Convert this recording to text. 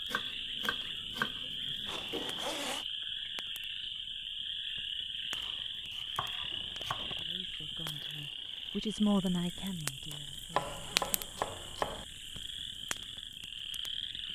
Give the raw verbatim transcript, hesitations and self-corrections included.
Which is more than I can, my dear.